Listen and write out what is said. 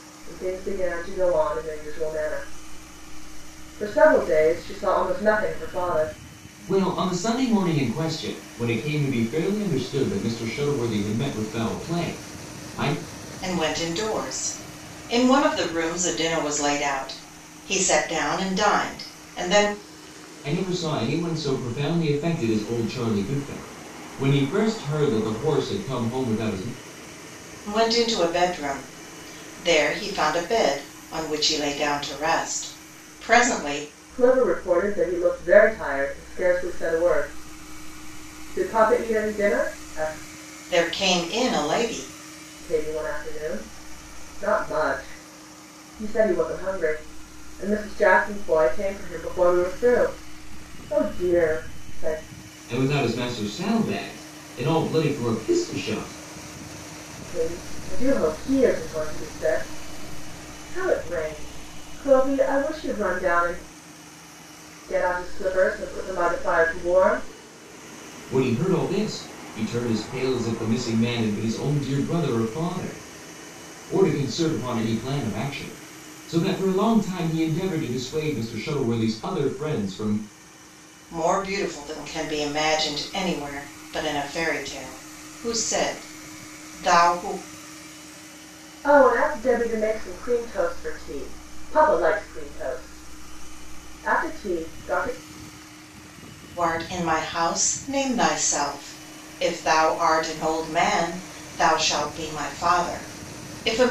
and things began to go on in their usual manner. For several days, she saw almost nothing of her father. Well, on the Sunday morning in question, when it came to be fairly understood that Mr. Shuttleworthy had met with foul play, and went indoors. In one of the rooms a dinner was laid out. He sat down and dined, and then... I never saw anyone so profoundly affected as old Charlie Goodfellow. When he first heard that the horse had come home without his... went into a bedroom. There he found a bed, on which he lay down to rest. Presently, Clover reported that he looked very tired and scarcely said a word. Did Papa eat any dinner? There came in a lady. Katie one afternoon. Not much. He said he wasn't hungry, and Mrs. Jackson's boy came for him before we were through. Oh dear, said. And without his master's saddlebag, and all bloody from a pistol shot. Katie, I do hope he isn't going to be sick. How it rains. Clovey, I wish you'd run down and get out his slippers and put them by the fire to warm. When he heard all this, he turned as pale as if the missing man had been his own dear brother or father, or to concert upon any plan of action, so that for a long time he endeavored to dissuade Mr. Shuttleworthy's other friends from... more beautiful than can be imagined anywhere but in a fairy tale, who said, thou who... Oh, and ask Debbie to make some cream toast for tea. Papa likes cream toast. After tea, Dr. Art in my house, name thyself. If thou art an old man, thou shalt be my father. If a